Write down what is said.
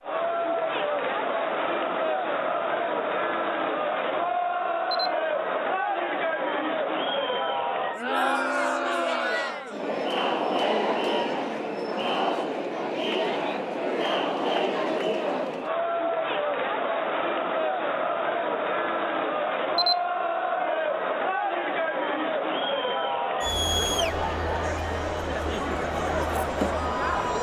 (no speech)